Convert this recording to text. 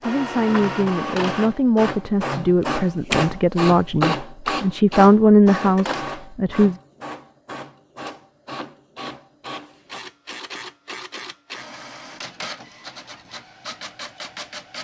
Having signed the agreement, there was nothing more for Tess to do at present than to get a lodging, and she found one in the house at whose